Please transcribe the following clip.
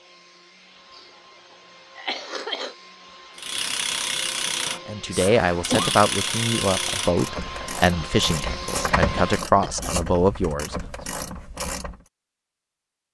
And today I will set about looking you up a boat and fishing tackle and cut across on a bow of yours.